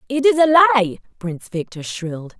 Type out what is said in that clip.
"It is a lie!" Prince Victor shrilled.